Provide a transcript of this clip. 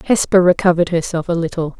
Hesper recovered herself a little.